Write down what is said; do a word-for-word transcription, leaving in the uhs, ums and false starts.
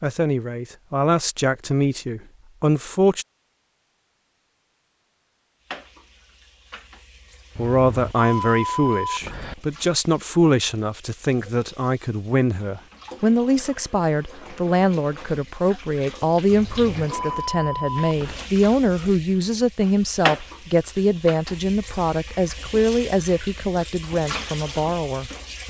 At any rate, I'll ask Jack to meet you. Unfortunately, or rather, I am very foolish, but just not foolish enough to think that I could win her. When the lease expired, the landlord could appropriate all the improvements that the tenant had made. The owner who uses a thing himself gets the advantage in the product as clearly as if he collected rent from a borrower.